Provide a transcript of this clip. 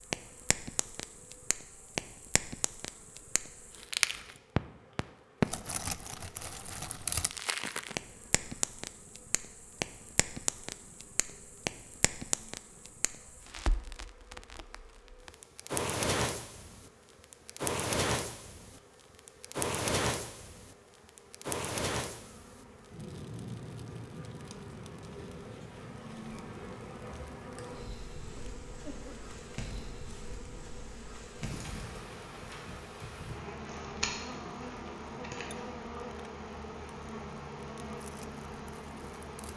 (no speech)